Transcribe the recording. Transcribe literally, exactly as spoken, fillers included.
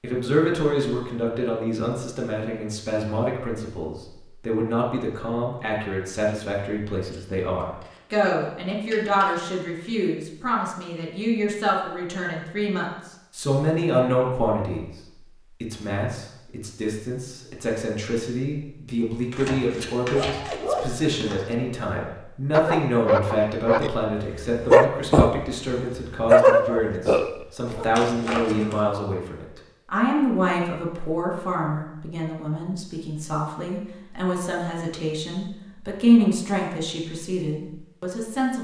If observatories were conducted on these unsystematic and spasmodic principles, they would not be the calm, accurate, satisfactory places they are. Go, and if your daughter should refuse, promise me that you yourself will return in three months. So many unknown quantities. Its mass, its distance, its eccentricity, the obliquity of its orbit, its position at any time. Nothing known, in fact, about the planet except the microscopic disturbance it caused in Uranus, some thousand million miles away from it. I am the wife of a poor farmer, began the woman, speaking softly and with some hesitation, but gaining strength as she proceeded. Was a sense of